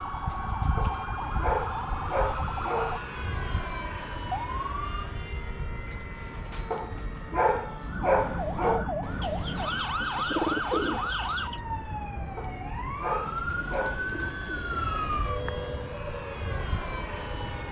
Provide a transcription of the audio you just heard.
(no speech)